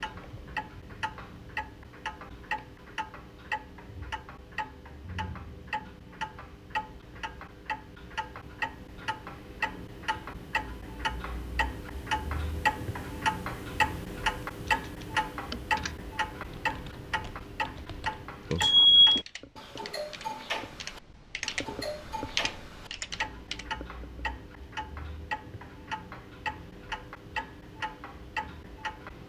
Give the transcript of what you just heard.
(no speech)